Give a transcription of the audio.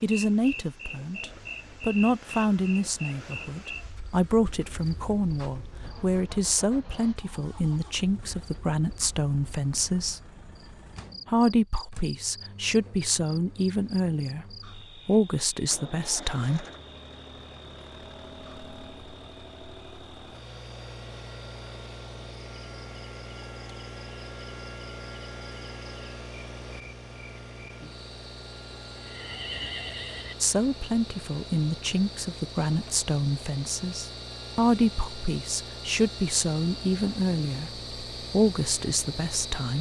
It is a native plant, but not found in this neighbourhood. I brought it from Cornwall, where it is so plentiful in the chinks of the granite stone fences. Hardy poppies should be sown even earlier. August is the best time. So plentiful in the chinks of the granite stone fences. Hardy poppies should be sown even earlier. August is the best time.